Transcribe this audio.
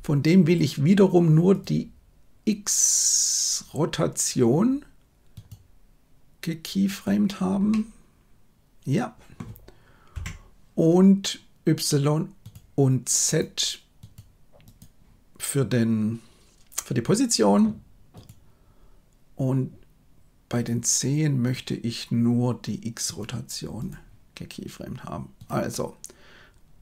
Von dem will ich wiederum nur die X-Rotation gekeyframed haben. Ja. Und Y und Z für die Position. Und bei den Zehen möchte ich nur die X-Rotation gekeyframed haben. Also